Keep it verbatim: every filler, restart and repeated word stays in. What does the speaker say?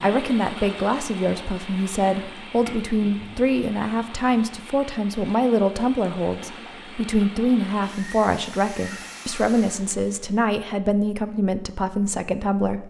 "I reckon that big glass of yours, Puffin," he said, "holds between three and a half times to four times what my little tumbler holds. Between three and a half and four, I should reckon." First Reminiscences tonight had been the accompaniment to Puffin's second tumbler.